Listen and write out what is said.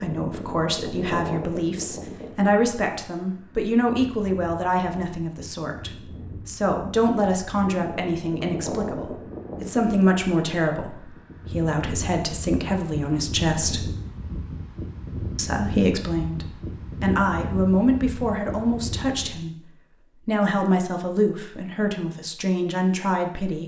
I know, of course, that you have your beliefs, and I respect them, but you know equally well that I have nothing of the sort. So, don't let us conjure up anything inexplicable. It's something much more terrible." He allowed his head to sink heavily on his chest. He explained, and I, who a moment before had almost touched him, now held myself aloof and heard him with a strange, untried pity